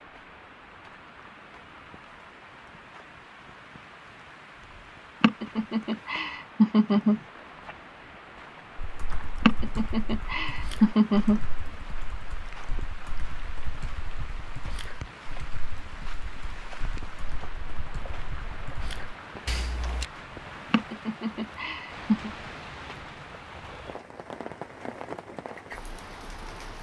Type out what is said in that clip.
(no speech)